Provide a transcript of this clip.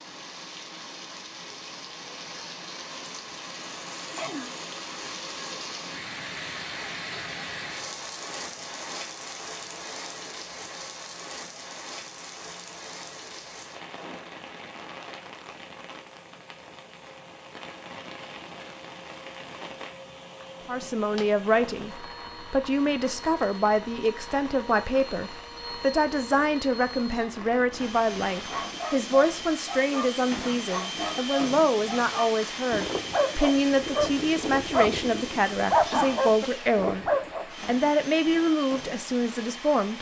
Parsimony of writing, but you may discover by the extent of my paper that I design to recompense rarity by life. His voice when strained is unpleasing, and when low is not always heard, opinion that the tedious maturation of the cataract is a vulgar error, and that it may be removed as soon as it is formed.